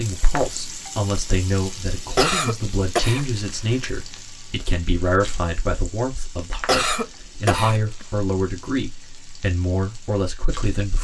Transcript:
the pulse, unless they know that according as the blood changes its nature, it can be rarefied by the warmth of the heart in a higher or lower degree, and more or less quickly than before.